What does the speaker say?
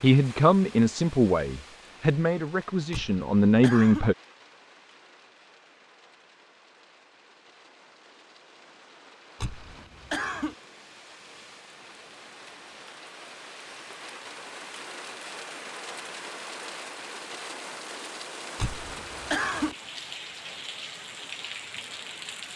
He had come in a simple way, had made a requisition on the neighbouring post.